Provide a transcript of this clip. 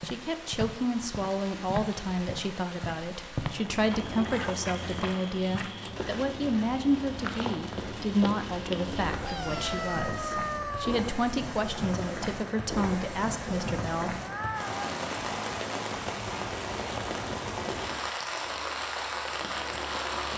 She kept choking and swallowing all the time that she thought about it. She tried to comfort herself with the idea that what he imagined her to be did not alter the fact of what she was. She had 20 questions on the tip of her tongue to ask Mr. Bell.